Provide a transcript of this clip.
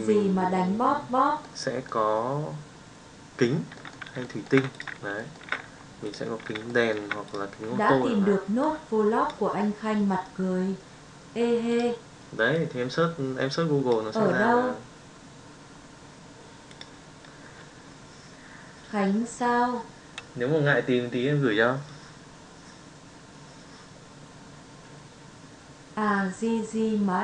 gì mà đánh bóp sẽ có kính hay thủy tinh. Đấy, mình sẽ có kính đèn hoặc là kính ô tô. Đã tìm được nốt vlog của anh Khanh mặt cười. Ê hê. Đấy thì em search Google nó sẽ ở ra đâu? Khánh sao? Nếu mà ngại tìm tí em gửi cho. À gì mà